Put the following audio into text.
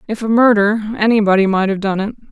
If a murder, anybody might have done it.